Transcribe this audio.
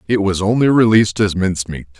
It was only released as mincemeat.